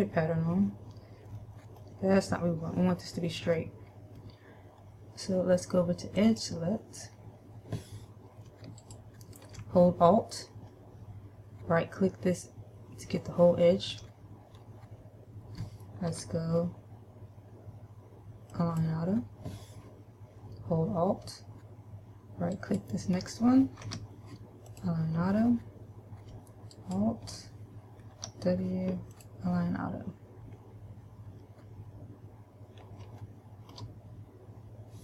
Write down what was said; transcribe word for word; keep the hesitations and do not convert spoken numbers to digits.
pattern on. That's not what we want. We want this to be straight. So let's go over to edge select, hold Alt, right click this to get the whole edge. Let's go align auto, hold Alt, right click this next one, align auto, Alt, W, align auto.